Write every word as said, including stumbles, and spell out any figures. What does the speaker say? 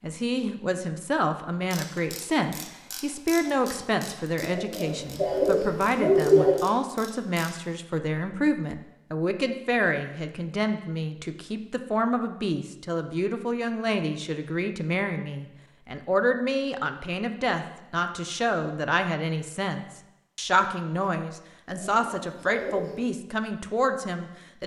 As he was himself a man of great sense, he spared no expense for their education, but provided them with all sorts of masters for their improvement. A wicked fairy had condemned me to keep the form of a beast till a beautiful young lady should agree to marry me, and ordered me, on pain of death, not to show that I had any sense. Shocking noise, and saw such a frightful beast coming towards him that